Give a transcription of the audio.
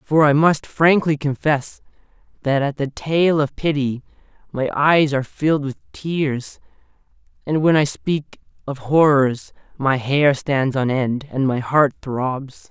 For I must frankly confess that at the tale of pity my eyes are filled with tears, and when I speak of horrors my hair stands on end and my heart throbs.